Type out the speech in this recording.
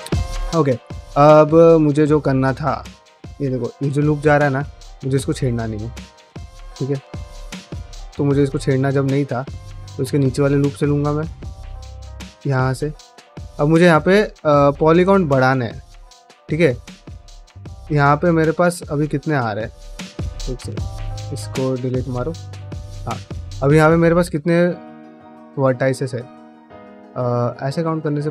Okay, अब मुझे जो करना था, ये देखो ये जो लूप जा रहा है ना, मुझे इसको छेड़ना नहीं है, ठीक है। तो मुझे इसको छेड़ना जब नहीं था तो इसके नीचे वाले लूप से लूँगा मैं यहाँ से। अब मुझे यहाँ पे पॉलीगॉन बढ़ाना है, ठीक है। यहाँ पे मेरे पास अभी कितने आ रहे हैं, एक सेकंड, इसको डिलीट मारो। हाँ, अभी यहाँ पे मेरे पास कितने वर्टाइसेस है, ऐसे काउंट करने से